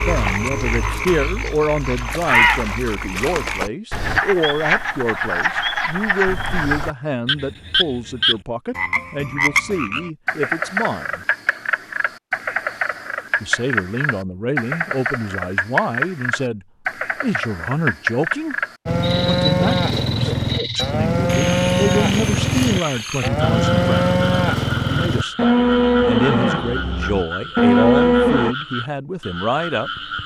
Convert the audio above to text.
can, whether it's here or on the drive from here to your place, or at your place, you will feel the hand that pulls at your pocket, and you will see if it's mine. The sailor leaned on the railing, opened his eyes wide, and said, "Is your honor joking?" "But in that case," exclaimed Willie, "they will never steal our 20,000 francs." He made a stop, and in his great joy ate all the food he had with him right up